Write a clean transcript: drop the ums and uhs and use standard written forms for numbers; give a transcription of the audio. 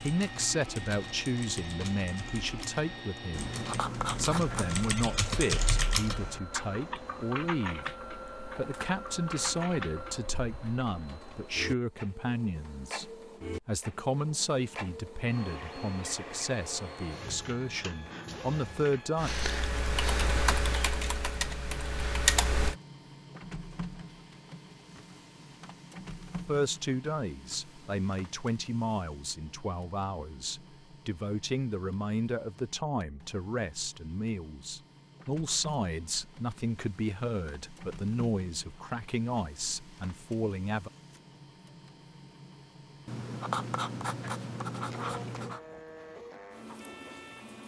He next set about choosing the men he should take with him. Some of them were not fit either to take or leave, but the captain decided to take none but sure companions, as the common safety depended upon the success of the excursion. On the third day, first 2 days, they made 20 miles in 12 hours, devoting the remainder of the time to rest and meals. On all sides, nothing could be heard but the noise of cracking ice and falling avalanches.